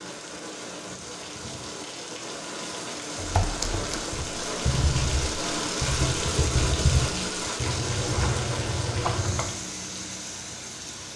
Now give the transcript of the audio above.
(no speech)